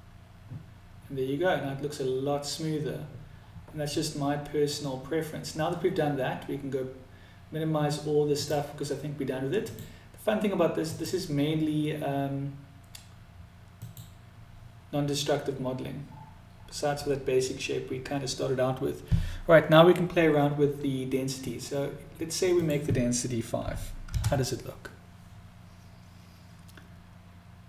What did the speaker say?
And there you go, now it looks a lot smoother. And that's just my personal preference. Now that we've done that, we can go minimize all this stuff because I think we're done with it. The fun thing about this is mainly non-destructive modeling. Besides for that basic shape we kind of started out with. Right, now we can play around with the density. So let's say we make the density 5. How does it look?